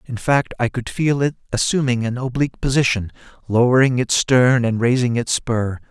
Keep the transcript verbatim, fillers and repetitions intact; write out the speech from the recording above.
In fact, I could feel it assuming an oblique position, lowering its stern and raising its spur,